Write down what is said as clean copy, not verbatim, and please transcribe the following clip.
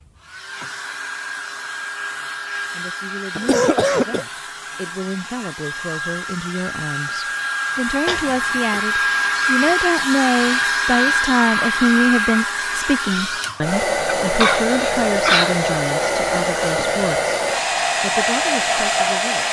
And if you will administer that, it will infallibly throw her into your arms. Then turning to us, he added, "You no doubt know by this time of whom we have been speaking." And preferred higher sounding giants to out of their sports. But the daughter was quite overwhelmed.